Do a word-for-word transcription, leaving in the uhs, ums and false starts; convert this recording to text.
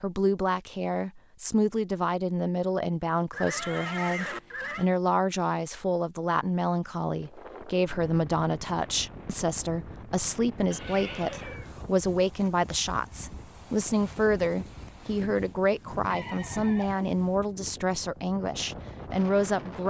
her blue-black hair smoothly divided in the middle and bound close to her head, and her large eyes full of the Latin melancholy, gave her the Madonna touch. Ancestor, asleep in his blanket, was awakened by the shots. Listening further, he heard a great cry from some man in mortal distress or anguish, and rose up